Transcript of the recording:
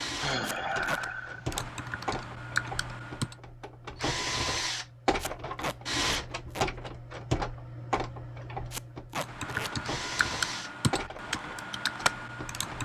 (no speech)